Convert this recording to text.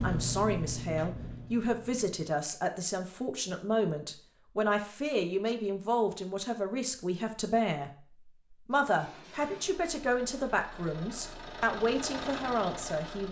"I'm sorry, Miss Hale, you have visited us at this unfortunate moment, when I fear you may be involved in whatever risk we have to bear. Mother, hadn't you better go into the back rooms?" Without waiting for her answer, he